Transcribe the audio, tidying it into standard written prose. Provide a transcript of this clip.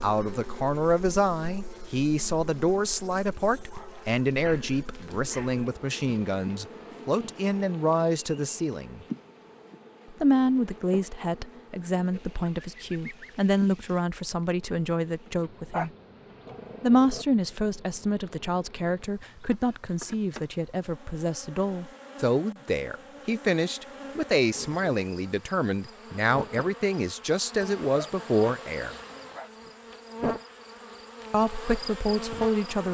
Out of the corner of his eye, he saw the doors slide apart and an air jeep bristling with machine guns float in and rise to the ceiling. The man with the glazed hat examined the point of his cue and then looked around for somebody to enjoy the joke with him. The master, in his first estimate of the child's character, could not conceive that he had ever possessed a doll. So there, he finished, with a smilingly determined, now everything is just as it was before air. Sharp, quick reports followed each other